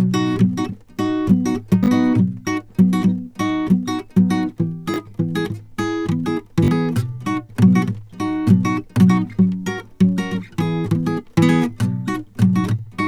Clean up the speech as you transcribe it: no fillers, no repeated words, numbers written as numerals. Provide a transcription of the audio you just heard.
(no speech)